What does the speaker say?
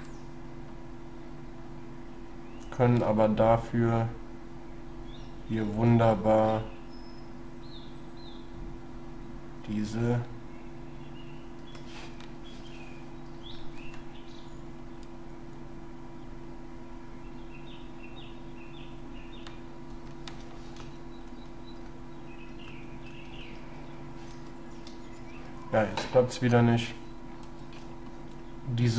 Können aber dafür hier wunderbar diese jetzt klappt es wieder nicht. Diese